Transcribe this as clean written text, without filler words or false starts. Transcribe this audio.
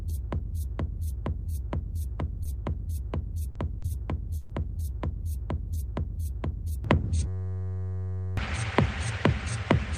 (no speech)